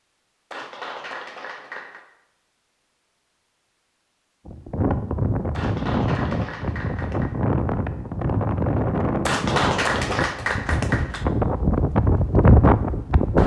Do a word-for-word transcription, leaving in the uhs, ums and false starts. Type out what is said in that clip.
(no speech)